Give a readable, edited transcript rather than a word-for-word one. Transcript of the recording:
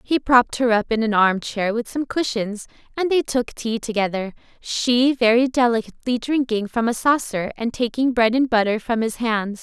He propped her up in an armchair with some cushions, and they took tea together, she very delicately drinking from a saucer and taking bread and butter from his hands.